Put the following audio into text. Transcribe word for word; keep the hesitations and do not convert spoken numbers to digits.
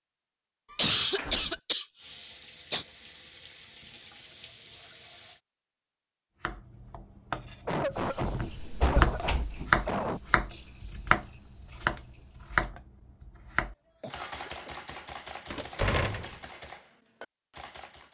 (no speech)